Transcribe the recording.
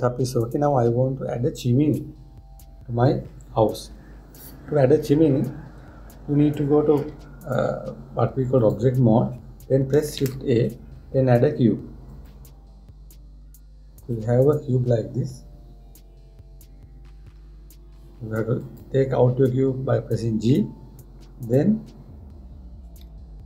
Please, okay, now I want to add a chimney to my house. To add a chimney, you need to go to what we call object mode, then press Shift A, then add a cube. So we have a cube like this. You have to take out your cube by pressing G, then